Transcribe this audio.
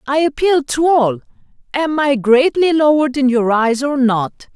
I appeal to all. Am I greatly lowered in your eyes or not?